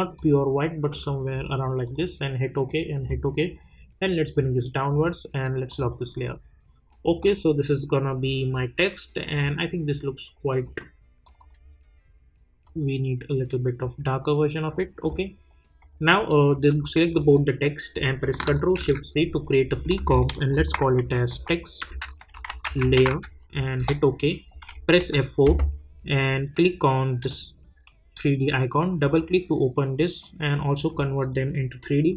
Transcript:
not pure white but somewhere around like this, and hit OK and hit OK, and let's bring this downwards and let's lock this layer. Okay, so this is gonna be my text, and I think this looks quite, we need a little bit of darker version of it. Okay, now then select both the text and press Ctrl+Shift+C to create a pre-comp, and let's call it as text layer and hit OK. Press F4 and click on this 3D icon, double click to open this and also convert them into 3D.